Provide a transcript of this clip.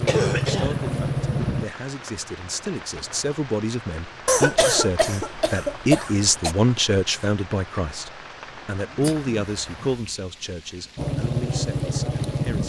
There has existed and still exist several bodies of men, each asserting that it is the one church founded by Christ, and that all the others who call themselves churches are only sects and heresies.